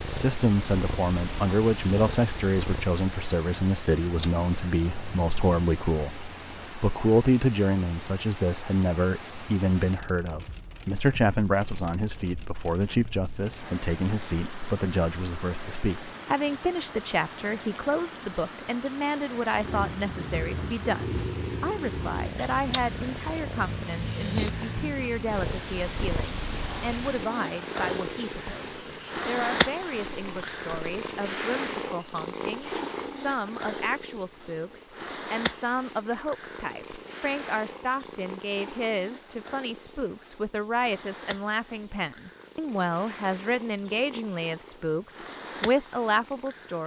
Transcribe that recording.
The system, said the foreman, under which Middlesex juries were chosen for service in the city was known to be most horribly cruel. But cruelty to jurymen such as this had never even been heard of. Mr. Chaffanbrass was on his feet before the Chief Justice had taken his seat, but the judge was the first to speak. Having finished the chapter, he closed the book and demanded what I thought necessary to be done. I replied that I had entire confidence in his superior delicacy of feeling, and would abide by what he proposed. There are various English stories of whimsical haunting, some of actual spooks, and some of the hoax type. Frank R. Stockton gave his to funny spooks with a riotous and laughing pen. Well has written engagingly of spooks, with a laughable story.